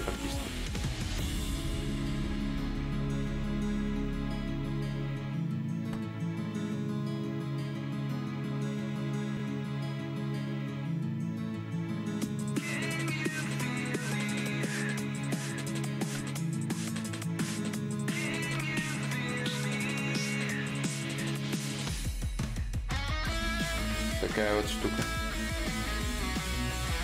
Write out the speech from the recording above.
артиста. Такая вот штука.